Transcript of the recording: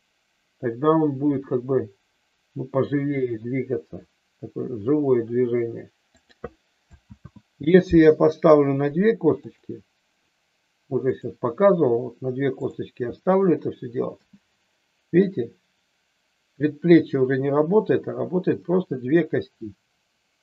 Тогда он будет как бы поживее двигаться. Такое живое движение. Если я поставлю на 2 косточки, уже сейчас показывал, вот на 2 косточки я ставлю это все дело. Видите, предплечье уже не работает, а работает просто 2 кости.